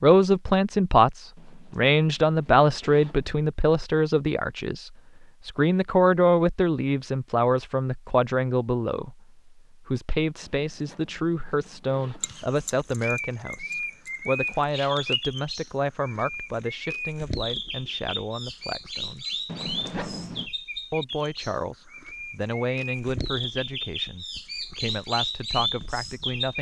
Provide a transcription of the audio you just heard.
Rows of plants in pots, ranged on the balustrade between the pilasters of the arches, screen the corridor with their leaves and flowers from the quadrangle below, whose paved space is the true hearthstone of a South American house, where the quiet hours of domestic life are marked by the shifting of light and shadow on the flagstones. Old boy Charles, then away in England for his education, came at last to talk of practically nothing